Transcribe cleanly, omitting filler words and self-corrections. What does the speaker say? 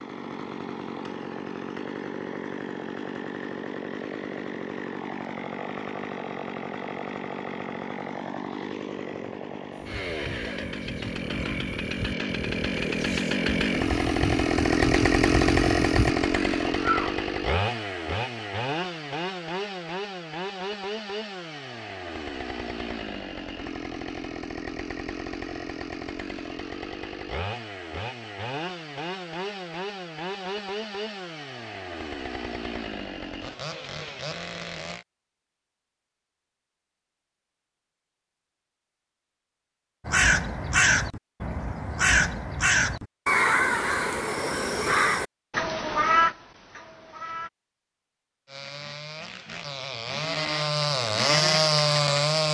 (no speech)